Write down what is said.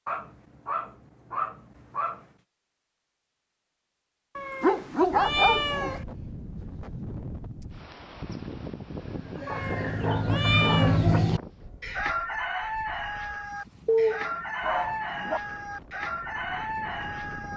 (no speech)